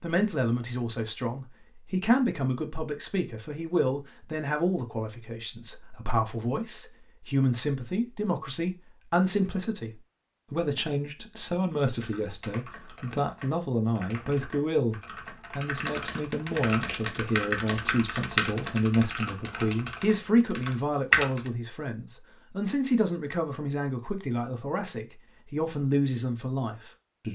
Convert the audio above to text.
The mental element is also strong. He can become a good public speaker, for he will then have all the qualifications: a powerful voice, human sympathy, democracy, and simplicity. The weather changed so unmercifully yesterday that Lovell and I both grew ill, and this makes me the more anxious to hear of our too sensible and inestimable bequeath. He is frequently in violent quarrels with his friends, and since he doesn't recover from his anger quickly like the thoracic, he often loses them for life.